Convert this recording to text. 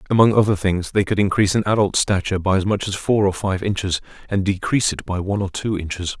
Among other things, they could increase an adult's stature by as much as 4 or 5 inches and decrease it by 1 or 2 inches.